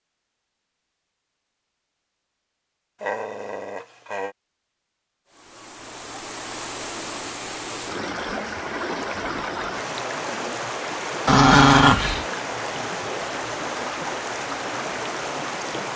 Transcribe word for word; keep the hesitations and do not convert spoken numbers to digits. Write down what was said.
(no speech)